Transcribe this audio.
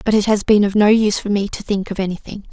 but it has been of no use for me to think of anything.